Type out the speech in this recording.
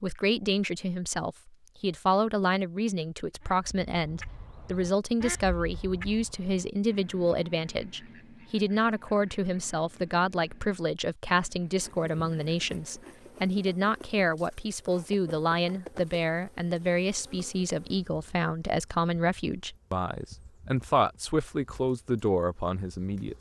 With great danger to himself, he had followed a line of reasoning to its proximate end. The resulting discovery he would use to his individual advantage. He did not accord to himself the godlike privilege of casting discord among the nations, and he did not care what peaceful zoo the lion, the bear, and the various species of eagle found as common refuge. Eyes and thought swiftly closed the door upon his immediate